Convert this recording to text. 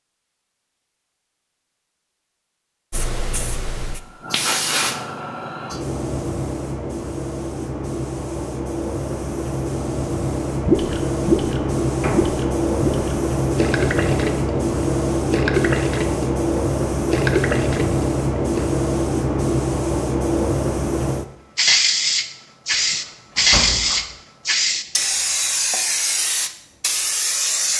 (no speech)